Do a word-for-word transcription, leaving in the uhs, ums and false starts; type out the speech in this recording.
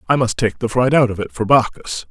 I must take the fright out of it for Bacchus.